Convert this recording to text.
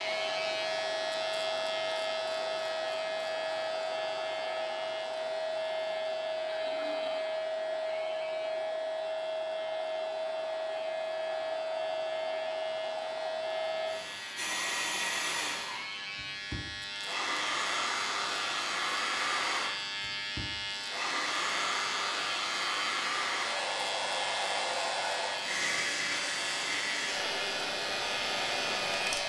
(no speech)